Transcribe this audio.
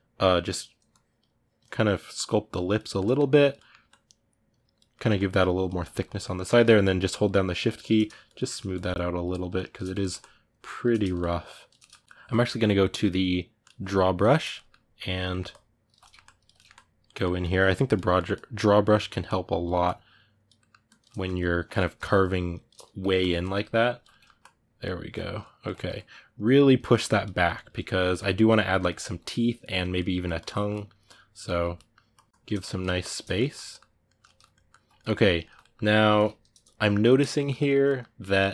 just kind of sculpt the lips a little bit, kind of give that a little more thickness on the side there, and then just hold down the shift key, just smooth that out a little bit because it is pretty rough. I'm actually going to go to the draw brush and go in here. I think the draw brush can help a lot when you're kind of carving way in like that. There we go. Okay, really push that back because I do want to add like some teeth and maybe even a tongue. So give some nice space. Okay, now I'm noticing here that